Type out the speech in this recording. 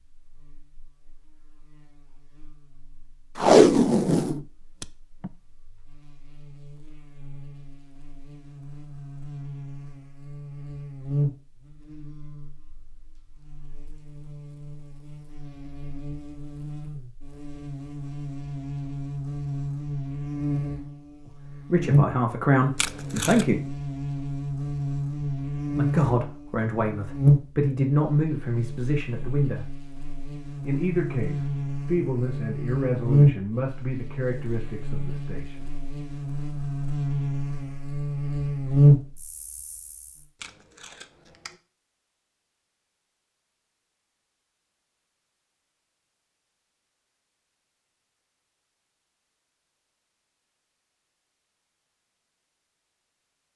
Richard by £5 Thank you. My God, groaned Weymouth, but he did not move from his position at the window. In either case, feebleness and irresolution must be the characteristics of the station.